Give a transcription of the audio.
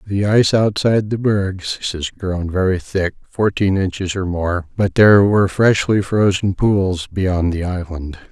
The ice outside the bergs has grown very thick, 14 inches or more, but there were freshly frozen pools beyond the island.